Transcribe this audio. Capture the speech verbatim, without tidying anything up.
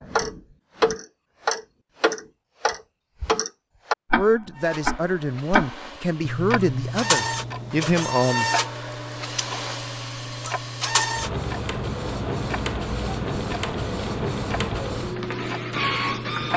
Word that is uttered in one can be heard in the other. Give him alms.